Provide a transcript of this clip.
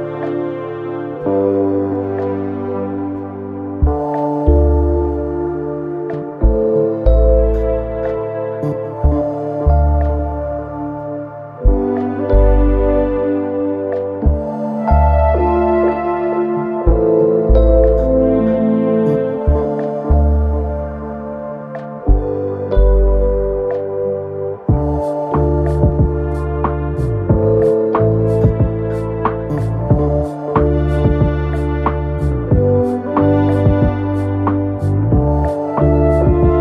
(no speech)